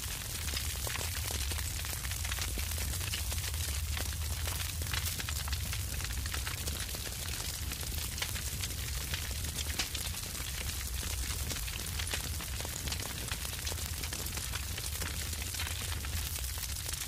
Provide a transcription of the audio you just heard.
(no speech)